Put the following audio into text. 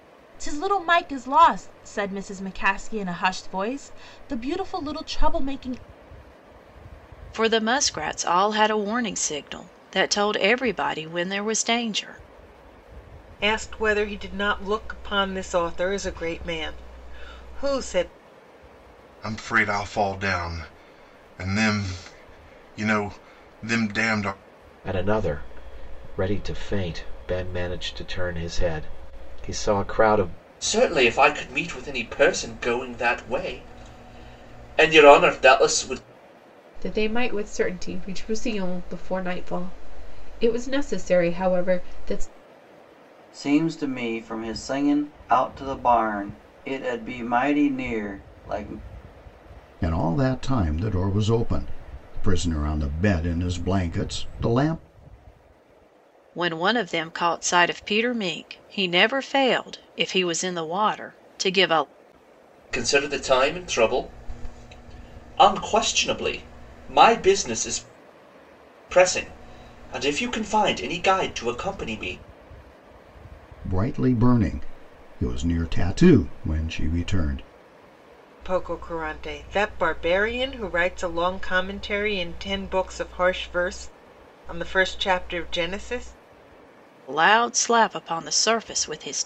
"'Tis little Mike is lost," said Mrs. McCaskey in a hushed voice. "The beautiful little trouble making—" For the muskrats all had a warning signal that told everybody when there was danger. Asked whether he did not look upon this author as a great man. Who said, "I'm afraid I'll fall down, and them damned are—" And another, ready to faint, Ben managed to turn his head. He saw a crowd of "Certainly, if I could meet with any person going that way. And your honour doubtless would—" That they might with certainty reach Roussillon before nightfall. It was necessary, however, that "Seems to me from his singing out to the barn, it 'ud be mighty near, like—" And all that time the door was open, the prisoner on the bed in his blankets, the lamp. When one of them caught sight of Peter Mink, he never failed, if he was in the water, to give a "Consider the time and trouble. Unquestionably, my business is pressing, and if you can find any guide to accompany me—" Brightly burning. It was near Tattoo when she returned. "Pococurante, that barbarian who writes a long commentary in 10 books of harsh verse on the first chapter of Genesis?" Loud slap upon the surface with his